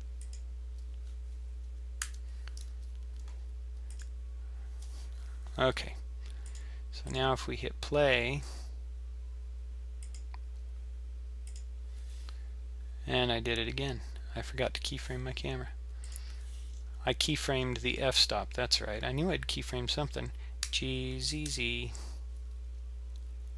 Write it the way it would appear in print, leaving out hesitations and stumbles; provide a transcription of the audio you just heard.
Okay, so now if we hit play, and I did it again. I forgot to keyframe my camera. I keyframed the f-stop, that's right. I knew I'd keyframe something. GZZ.